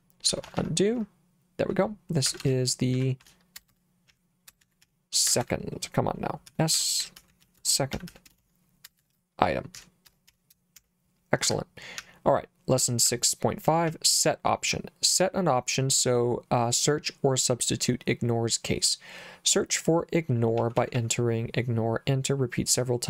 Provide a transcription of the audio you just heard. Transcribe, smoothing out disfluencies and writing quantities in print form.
So undo. There we go. This is the second. Come on now. S second item. Excellent. All right. Lesson 6.5, set option. Set an option so search or substitute ignores case. Search for ignore by entering ignore, enter, repeat several times.